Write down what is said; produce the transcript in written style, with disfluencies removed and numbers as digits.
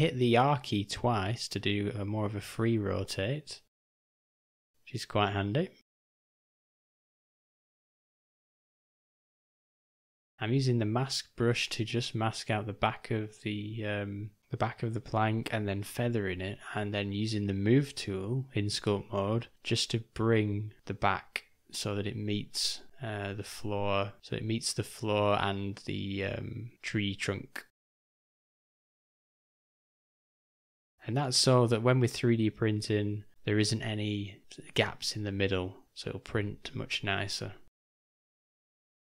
hit the R key twice to do more of a free rotate, which is quite handy. I'm using the mask brush to just mask out the back of the plank and then feathering it, and then using the move tool in sculpt mode just to bring the back so that it meets the floor, so it meets the floor and the tree trunk. And that's so that when we're 3D printing, there isn't any gaps in the middle, so it'll print much nicer.